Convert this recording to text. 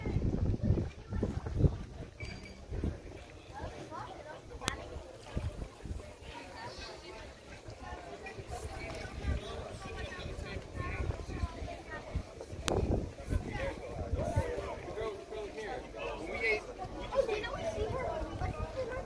(no speech)